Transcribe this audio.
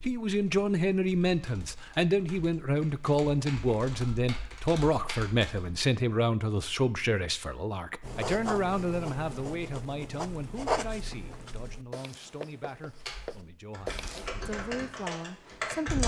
He was in John Henry Menton's, and then he went round to Collins and Ward's, and then Tom Rockford met him and sent him round to the sub-sheriffs for the lark. I turned around and let him have the weight of my tongue, when who could I see, dodging along Stony Batter? Only Joe Higgins. Silvery flower, something